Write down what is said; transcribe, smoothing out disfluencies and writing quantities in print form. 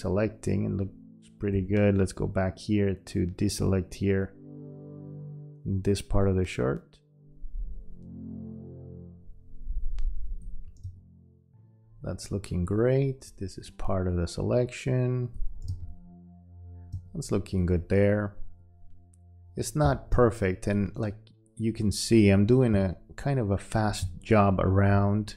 selecting. It looks pretty good. Let's go back here to deselect here this part of the short. That's looking great. This is part of the selection. That's looking good there. It's not perfect, and like you can see, I'm doing a kind of a fast job around